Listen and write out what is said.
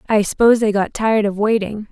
I suppose they got tired of waiting.